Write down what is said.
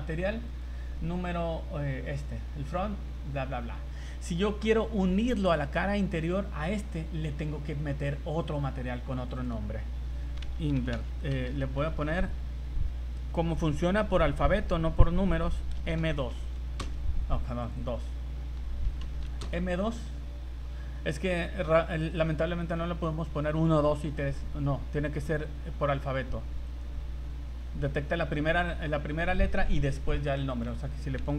material número el front, bla bla bla. Si yo quiero unirlo a la cara interior, a le tengo que meter otro material con otro nombre. Le voy a poner, como funciona por alfabeto, no por números, M2. Oh, perdón, 2. M2. Es que lamentablemente no le podemos poner 1, 2 y 3. No, tiene que ser por alfabeto. Detecta la primera letra y después ya el nombre. O sea que si le pongo